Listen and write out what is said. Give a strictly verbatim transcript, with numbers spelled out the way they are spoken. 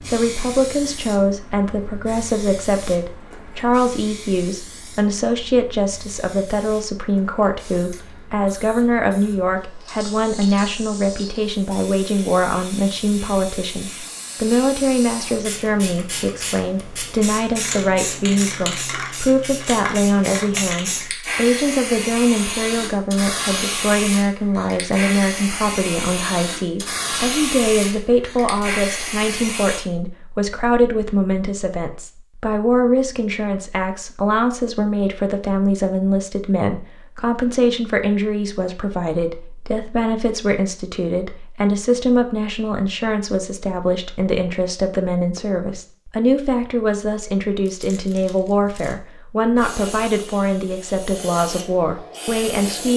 The Republicans chose, and the Progressives accepted, Charles E. Hughes, an Associate Justice of the Federal Supreme Court who, as governor of New York, had won a national reputation by waging war on machine politicians. The military masters of Germany, he exclaimed, denied us the right to be neutral. Proof of that lay on every hand. Agents of the German imperial government had destroyed American lives and American property on the high seas. Every day of the fateful August nineteen fourteen was crowded with momentous events. By War Risk Insurance Acts, allowances were made for the families of enlisted men, compensation for injuries was provided, death benefits were instituted, and a system of national insurance was established in the interest of the men in service. A new factor was thus introduced into naval warfare, one not provided for in the accepted laws of war. Way and speed